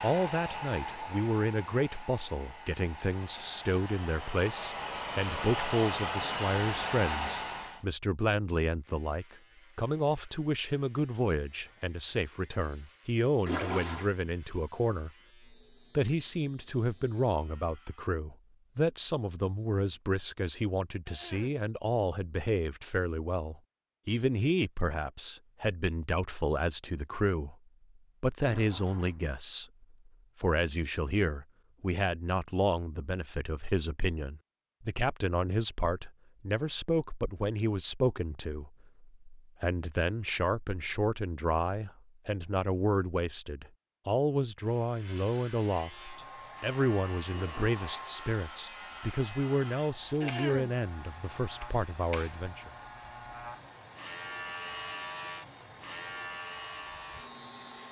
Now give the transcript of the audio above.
All that night we were in a great bustle, getting things stowed in their place, and boatfuls of the squire's friends, Mr. Blandly and the like, coming off to wish him a good voyage and a safe return. He owned, when driven into a corner, that he seemed to have been wrong about the crew, that some of them were as brisk as he wanted to see, and all had behaved fairly well. Even he, perhaps, had been doubtful as to the crew, but that is only guess, for as you shall hear, we had not long the benefit of his opinion. The captain, on his part, never spoke but when he was spoken to, and then sharp and short and dry, and not a word wasted. All was drawing low and aloft. Everyone was in the bravest spirits, because we were now so near an end of the first part of our adventure.